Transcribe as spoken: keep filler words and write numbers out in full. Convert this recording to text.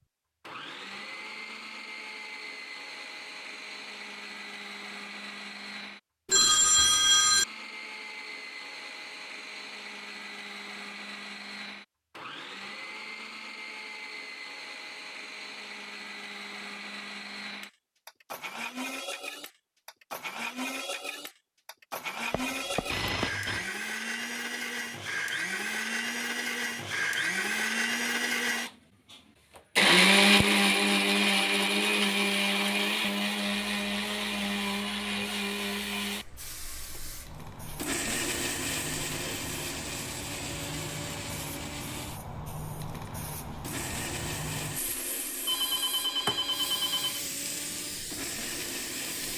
(no speech)